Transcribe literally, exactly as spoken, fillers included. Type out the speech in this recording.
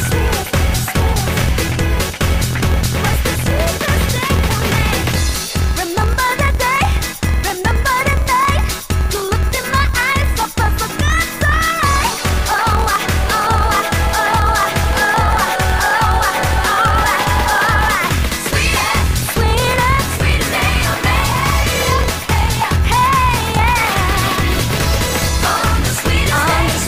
(no speech)